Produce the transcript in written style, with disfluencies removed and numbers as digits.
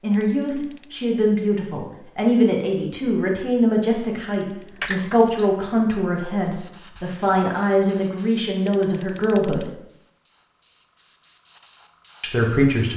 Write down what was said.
In her youth, she had been beautiful, and even at 82 retained the majestic height, the sculptural contour of head, the fine eyes and the Grecian nose of her girlhood. There are preachers